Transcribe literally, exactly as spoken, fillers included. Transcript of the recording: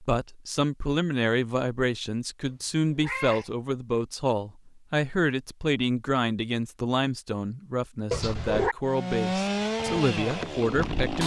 But some preliminary vibrations could soon be felt over the boat's hull. I heard its plating grind against the limestone roughness of that coral base. Olivia, Porter pecked him